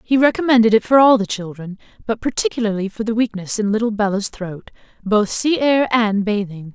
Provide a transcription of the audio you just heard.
He recommended it for all the children, but particularly for the weakness in little Bella's throat, both sea air and bathing.